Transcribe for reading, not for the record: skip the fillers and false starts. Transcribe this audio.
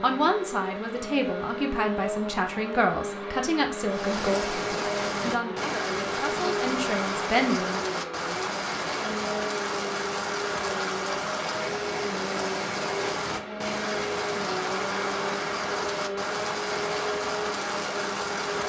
On one side was a table occupied by some chattering girls, cutting up silk of gold hue, and on the other were tassels and trays bending.